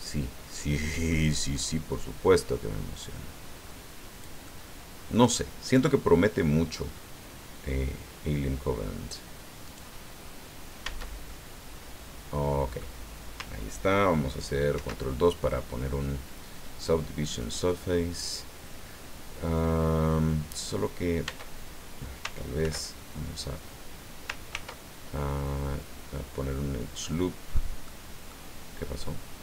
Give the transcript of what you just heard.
Sí, por supuesto que me emociona. No sé, siento que promete mucho Alien Covenant. Ok, ahí está. Vamos a hacer control 2 para poner un Subdivision Surface. Solo que tal vez vamos a poner un Edge Loop. ¿Qué pasó?